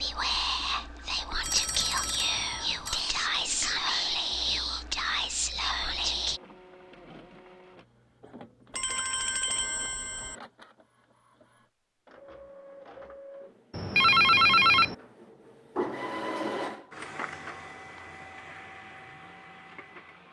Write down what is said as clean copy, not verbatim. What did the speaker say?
Beware, they want to kill you. You will die slowly. You will die slowly.